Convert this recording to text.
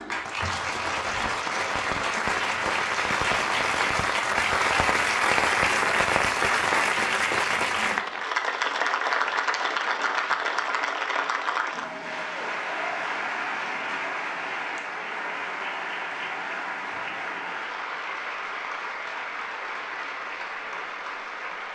(no speech)